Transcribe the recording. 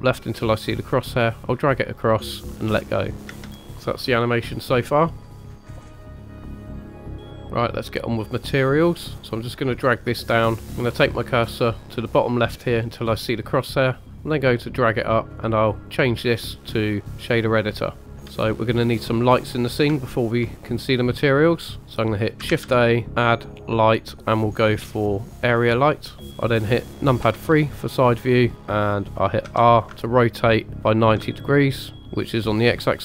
left until I see the crosshair. I'll drag it across and let go. So that's the animation so far. Right, let's get on with materials. So I'm just going to drag this down. I'm going to take my cursor to the bottom left here until I see the crosshair. And then go to drag it up, and I'll change this to shader editor. So we're going to need some lights in the scene before we can see the materials. So I'm going to hit Shift A, add light, and we'll go for area light. I'll then hit numpad 3 for side view, and I'll hit R to rotate by 90 degrees, which is on the X-axis.